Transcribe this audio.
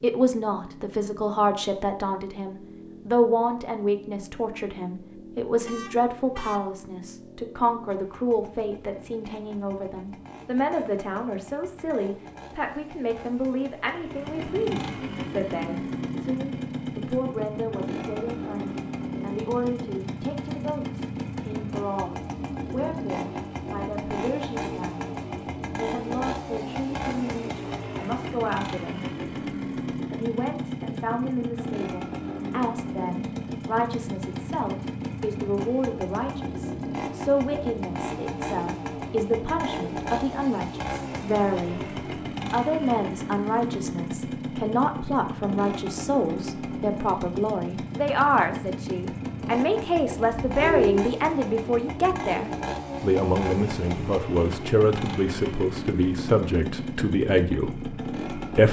It was not the physical hardship that daunted him, though want and weakness tortured him; it was his dreadful powerlessness to conquer the cruel fate that seemed hanging over them. "The men of the town are so silly that we can make them believe anything we please," said they. Soon the poor Brenda was in state of panic, and the order to "take to the boats" came for all. Wherefore, by their perversion of manners, they had lost their true human nature. "I must go after them." And he went and found them in the stable, as, then, righteousness itself is the reward of the righteous, so wickedness itself is the punishment of the unrighteous. Verily, other men's unrighteousness cannot pluck from righteous souls their proper glory. "They are," said she, "and make haste lest the burying be ended before you get there." The among the missing but was charitably supposed to be subject to the ague.